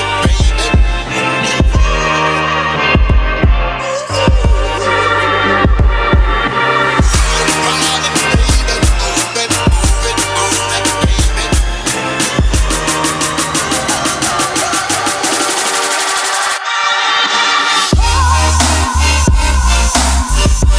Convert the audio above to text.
(no speech)